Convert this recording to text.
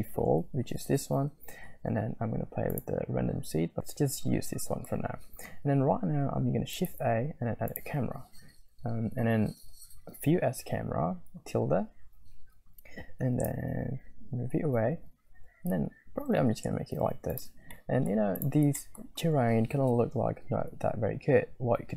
default, which is this one, and then I'm going to play with the random seed, but let's just use this one for now. And then right now I'm going to Shift A and then add a camera, and then view as camera tilde, and then move it away, and then probably I'm just going to make it like this. And you know, these terrain kind of look like not that very good. What you could